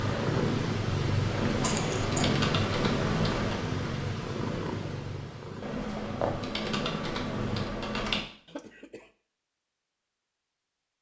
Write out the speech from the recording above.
(no speech)